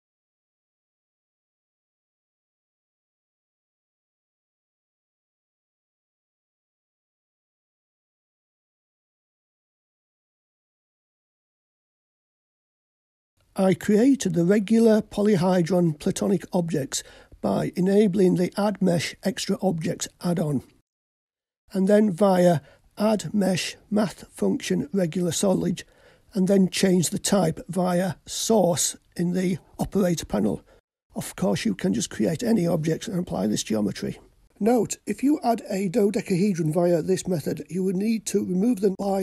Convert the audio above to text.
I created the regular polyhedron platonic objects by enabling the Add Mesh Extra Objects add-on, and then via Add Mesh Math Function Regular Solid, and then change the type via Source in the Operator panel. Of course, you can just create any objects and apply this geometry. Note, if you add a dodecahedron via this method, you will need to remove the Y